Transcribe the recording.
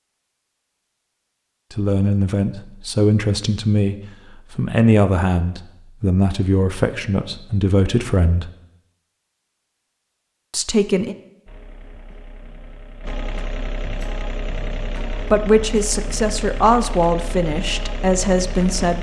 To learn an event so interesting to me from any other hand than that of your affectionate and devoted friend. It's taken, but which his successor Oswald finished, as has been said